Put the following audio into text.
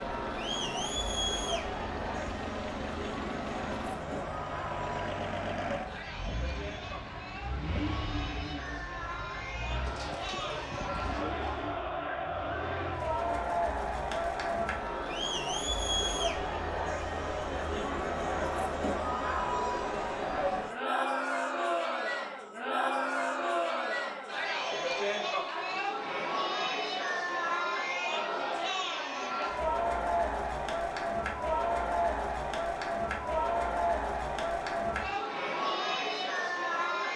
(no speech)